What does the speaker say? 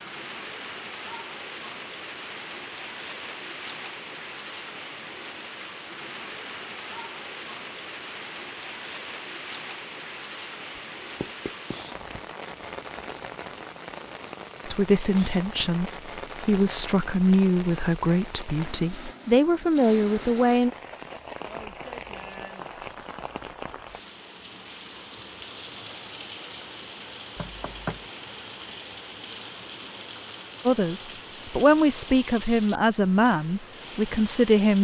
With this intention, he was struck anew with her great beauty. They were familiar with the way in others, but when we speak of him as a man, we consider him